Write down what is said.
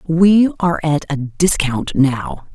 We are at a discount now.